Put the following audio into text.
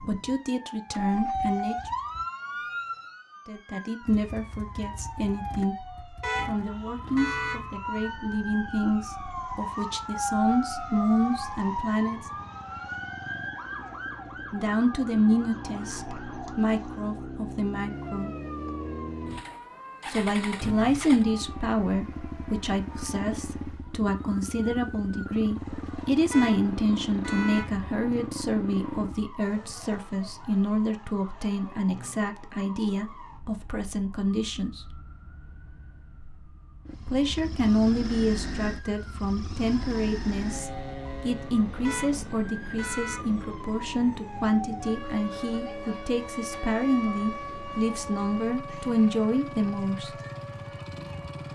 what you did return, and nature that it never forgets anything, from the workings of the great living things of which the suns, moons, and planets, down to the minutest microbe of the microbe. So by utilizing this power, which I possess to a considerable degree, it is my intention to make a hurried survey of the Earth's surface in order to obtain an exact idea of present conditions. Pleasure can only be extracted from temperateness. It increases or decreases in proportion to quantity, and he who takes it sparingly lives longer to enjoy the most.